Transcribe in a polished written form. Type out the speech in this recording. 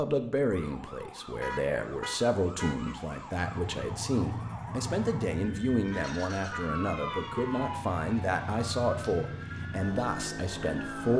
public burying place where there were several tombs like that which I had seen. I spent the day in viewing them one after another, but could not find that I sought for, and thus I spent 4